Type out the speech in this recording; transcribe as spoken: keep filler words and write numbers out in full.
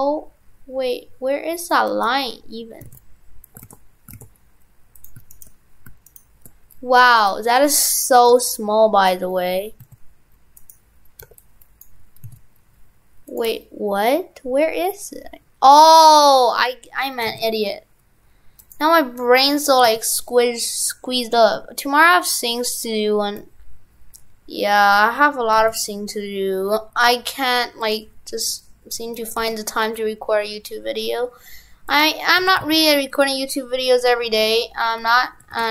Oh, wait, where is that line even? Wow, that is so small, by the way. Wait, what? Where is it? Oh, I, I'm an idiot. Now my brain's so like squished, squeezed up. Tomorrow I have things to do, and yeah, I have a lot of things to do. I can't like just seem to find the time to record a YouTube video. I I'm not really recording YouTube videos every day. I'm not.